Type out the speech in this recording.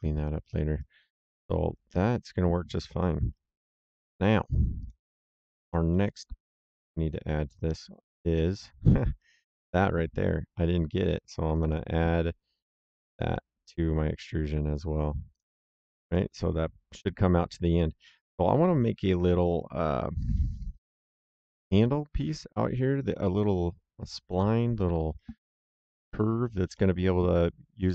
clean that up later. So that's going to work just fine. Now, our next we need to add to this is that right there. I didn't get it, so I'm going to add that to my extrusion as well. Right, so that should come out to the end. So I want to make a little handle piece out here, a little spline, little curve that's going to be able to use